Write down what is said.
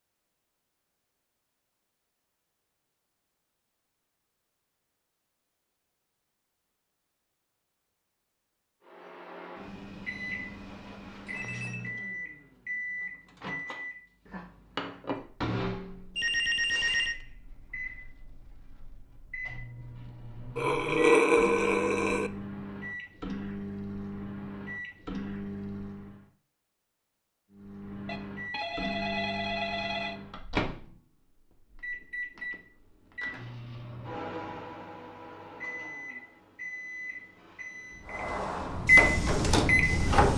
(no speech)